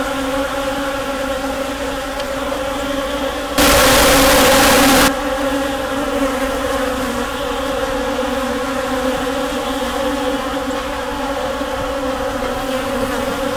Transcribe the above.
(no speech)